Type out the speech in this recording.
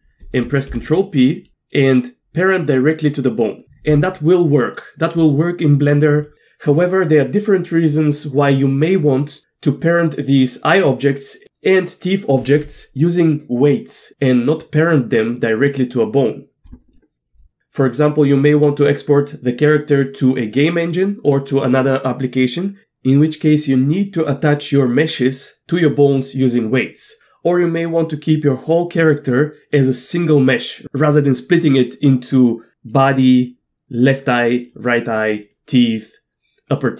and press Ctrl P and parent directly to the bone. And that will work. That will work in Blender. However, there are different reasons why you may want to parent these eye objects and teeth objects using weights and not parent them directly to a bone. For example, you may want to export the character to a game engine or to another application, in which case you need to attach your meshes to your bones using weights. Or you may want to keep your whole character as a single mesh rather than splitting it into body, left eye, right eye, teeth, upper